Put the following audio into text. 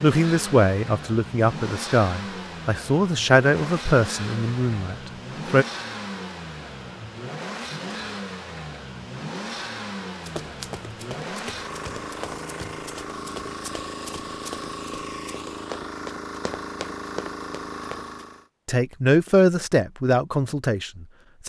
Looking this way after looking up at the sky, I saw the shadow of a person in the moonlight. Take no further step without consultation.